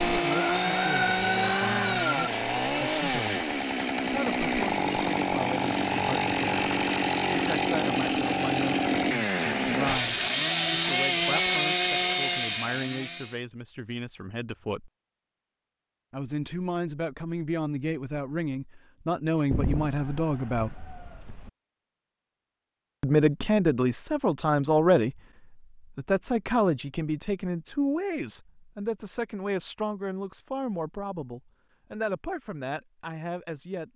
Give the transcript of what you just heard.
Surveys Mr. Venus from head to foot. I was in 2 minds about coming beyond the gate without ringing, not knowing but you might have a dog about. Admitted candidly several times already that psychology can be taken in 2 ways, and that the second way is stronger and looks far more probable, and that apart from that, I have as yet